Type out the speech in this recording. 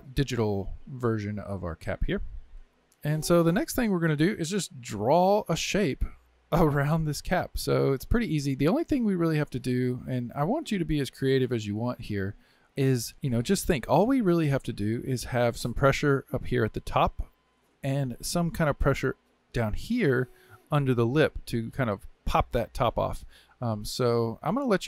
digital version of our cap here. And so the next thing we're going to do is just draw a shape around this cap. So it's pretty easy. The only thing we really have to do, and I want you to be as creative as you want here, is, you know, just think all we really have to do is have some pressure up here at the top and some kind of pressure down here under the lip to kind of pop that top off. So I'm going to let